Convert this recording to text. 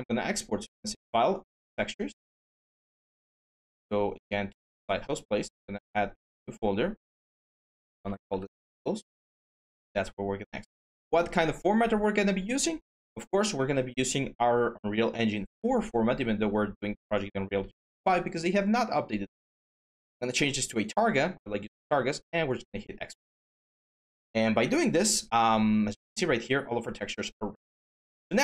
I'm going to export. So you can see File, Textures. Go again to Lighthouse Place. I'm going to add a new folder. I'm going to call this Lighthouse. That's where we're going to export. What kind of format are we going to be using? Of course, we're going to be using our Unreal Engine 4 format, even though we're doing the project in Unreal Engine 5 because they have not updated. I'm going to change this to a Targa. I like using Targas, and we're just going to hit export. And by doing this, as you can see right here, all of our textures are ready.